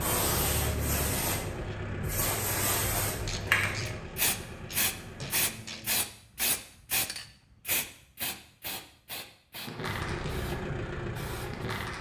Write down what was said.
(no speech)